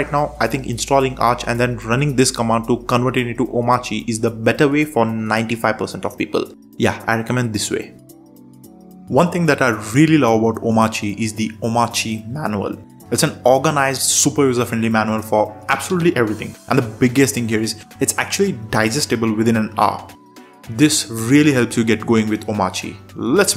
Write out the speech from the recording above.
Right now, I think installing Arch and then running this command to convert it into Omachi is the better way for 95% of people. Yeah, I recommend this way. One thing that I really love about Omachi is the Omachi manual. It's an organized, super user-friendly manual for absolutely everything. And the biggest thing here is it's actually digestible within an hour. This really helps you get going with Omachi. Let's